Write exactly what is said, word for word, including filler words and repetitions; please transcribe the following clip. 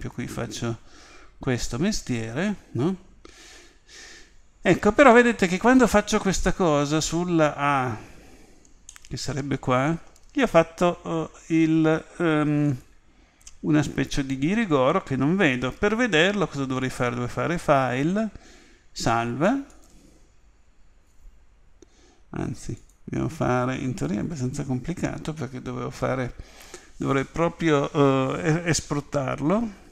qui faccio questo mestiere, no? Ecco, però vedete che quando faccio questa cosa sulla A, che sarebbe qua, io ho fatto uh, il, um, una specie di ghirigoro che non vedo. Per vederlo cosa dovrei fare? Dovrei fare file, salva, anzi dobbiamo fare, in teoria è abbastanza complicato perché dovevo fare, dovrei proprio uh, esportarlo.